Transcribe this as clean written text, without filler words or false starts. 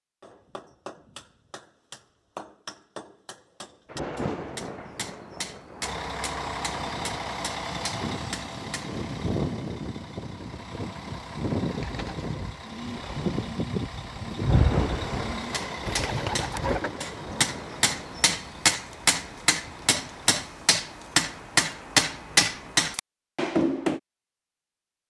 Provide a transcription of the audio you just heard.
(no speech)